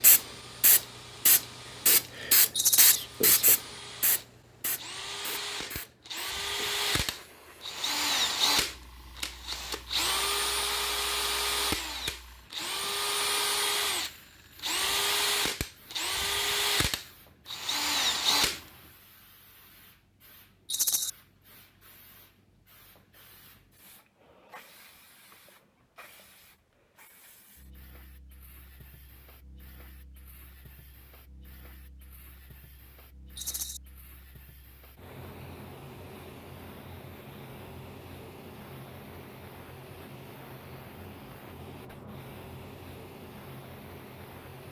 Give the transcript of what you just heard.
(no speech)